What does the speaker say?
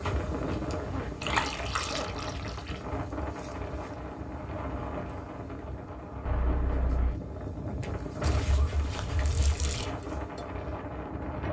(no speech)